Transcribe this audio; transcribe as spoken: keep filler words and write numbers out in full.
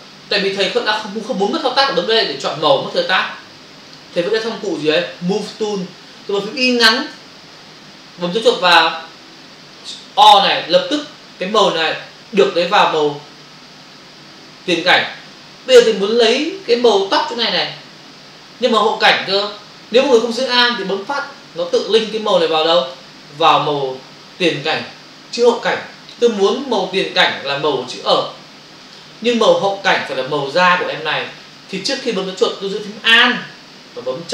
Tại vì thầy đã không, không muốn mất thao tác ở đây để chọn màu mất thao tác. Thầy vẫn đã thông cụ gì ấy, Move Tool. Tôi bấm phím Y ngắn, bấm dấu chuột vào O này, lập tức cái màu này được lấy vào màu tiền cảnh. Bây giờ thì muốn lấy cái màu tóc chỗ này này, nhưng mà hộ cảnh cơ. Nếu mọi người không giữ An thì bấm phát nó tự link cái màu này vào đâu? Vào màu tiền cảnh, chữ hộ cảnh. Tôi muốn màu tiền cảnh là màu chữ ở, nhưng màu hộ cảnh phải là màu da của em này. Thì trước khi bấm dấu chuột tôi giữ phím An và bấm